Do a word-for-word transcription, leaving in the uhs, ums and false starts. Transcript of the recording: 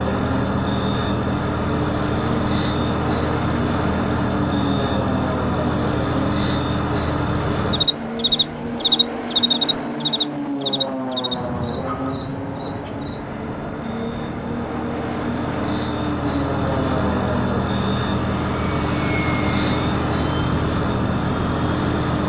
(no speech)